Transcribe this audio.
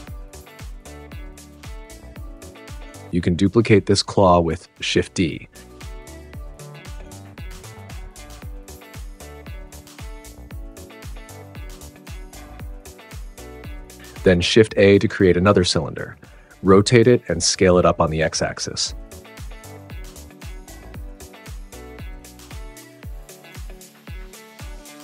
You can duplicate this claw with Shift-D. Then Shift-A to create another cylinder. Rotate it and scale it up on the X-axis.